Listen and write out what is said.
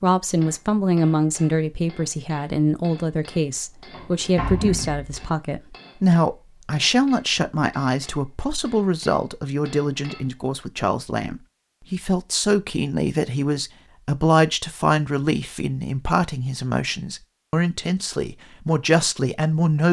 Robson was fumbling among some dirty papers he had in an old leather case, which he had produced out of his pocket. Now, I shall not shut my eyes to a possible result of your diligent intercourse with Charles Lamb. He felt so keenly that he was obliged to find relief in imparting his emotions more intensely, more justly, and more nobly